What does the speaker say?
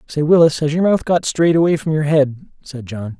Say, Willis, has your mouth got strayed away from your head? Said John.